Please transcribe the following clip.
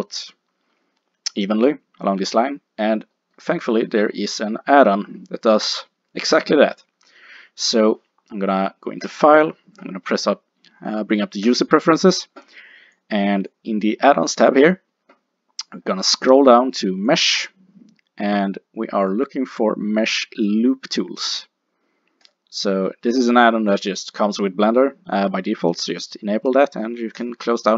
evenly along this line, and thankfully there is an add-on that does exactly that. So I'm gonna go into File, I'm gonna press up, bring up the user preferences, and in the add-ons tab here, I'm gonna scroll down to Mesh, and we are looking for Mesh Loop Tools. So this is an add-on that just comes with Blender by default, so just enable that and you can close down